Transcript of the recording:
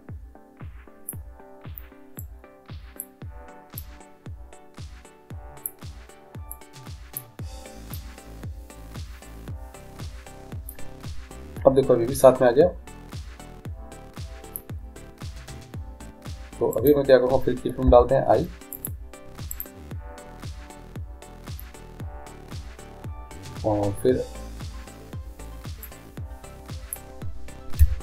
अब देखो अभी भी साथ में आ गया। तो अभी मैं क्या करूँगा, फिर की फ्रेम डालते हैं आई। और फिर